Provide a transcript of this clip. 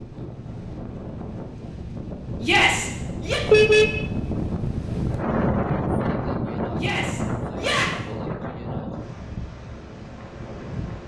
Yes! Yeah! Yes! Yeah!